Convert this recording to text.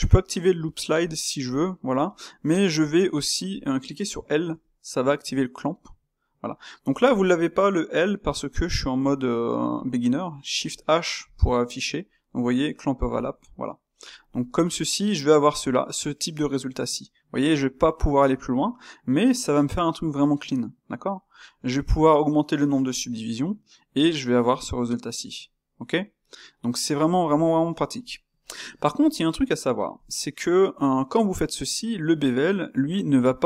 Je peux activer le loop slide si je veux, voilà, mais je vais aussi cliquer sur L, ça va activer le clamp. Voilà. Donc là, vous ne l'avez pas, le L, parce que je suis en mode beginner, Shift H pour afficher, donc vous voyez, clamp overlap, voilà. Donc comme ceci, je vais avoir ce type de résultat-ci. Vous voyez, je vais pas pouvoir aller plus loin, mais ça va me faire un truc vraiment clean, d'accord? Je vais pouvoir augmenter le nombre de subdivisions, et je vais avoir ce résultat-ci, ok? Donc c'est vraiment pratique. Par contre, il y a un truc à savoir, c'est que quand vous faites ceci, le bevel, lui, ne va pas